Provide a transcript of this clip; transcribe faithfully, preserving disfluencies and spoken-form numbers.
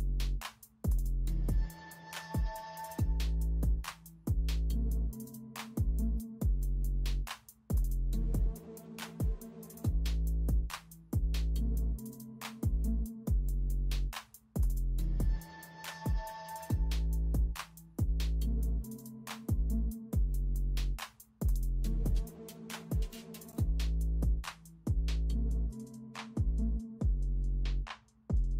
(no speech)